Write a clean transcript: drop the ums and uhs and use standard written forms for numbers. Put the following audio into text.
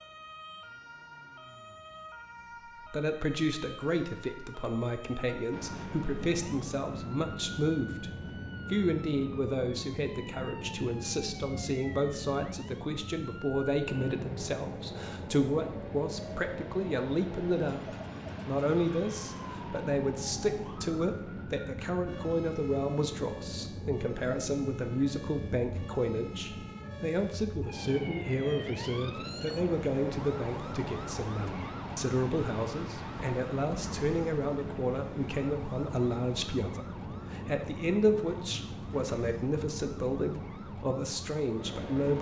But it produced a great effect upon my companions, who professed themselves much moved. Few indeed were those who had the courage to insist on seeing both sides of the question before they committed themselves to what was practically a leap in the dark. Not only this, but they would stick to it that the current coin of the realm was dross, in comparison with the musical bank coinage. They answered with a certain air of reserve that they were going to the bank to get some money. Considerable houses, and at last turning around a corner we came upon a large piazza, at the end of which was a magnificent building of a strange but noble